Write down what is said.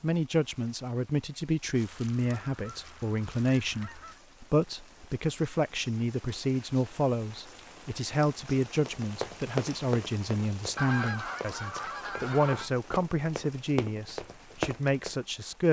Many judgments are admitted to be true from mere habit or inclination, but because reflection neither precedes nor follows, it is held to be a judgment that has its origins in the understanding present, that one of so comprehensive a genius should make such a